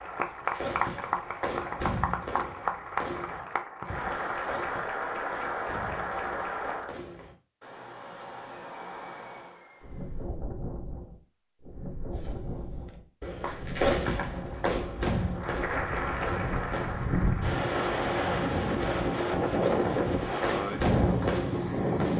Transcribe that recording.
(no speech)